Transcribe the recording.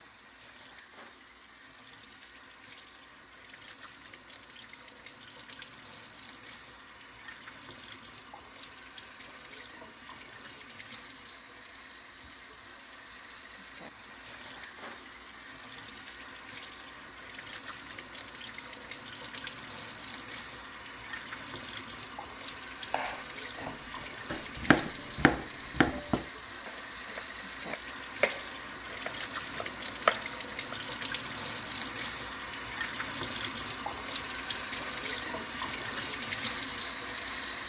(no speech)